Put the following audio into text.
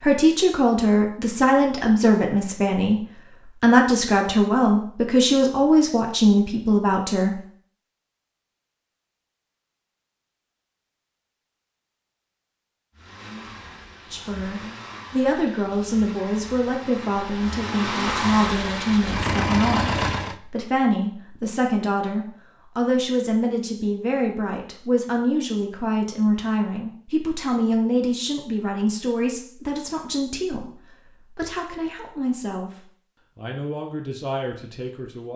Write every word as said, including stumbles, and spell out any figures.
Her teacher called her the silent, observant Miss Fanny, and that described her well, because she was always watching the people about her. The other girls and the boys were like their father in taking part in all the entertainments that went on, but Fanny, the second daughter, although she was admitted to be very bright, was unusually quiet and retiring. "People tell me young ladies shouldn't be writing stories, that it's not genteel. But how can I help myself?" "I no longer desire to take her to